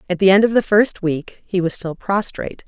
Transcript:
At the end of the first week, he was still prostrate,